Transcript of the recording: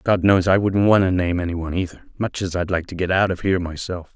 God knows I wouldn't want to name anyone either, much as I'd like to get out of here myself.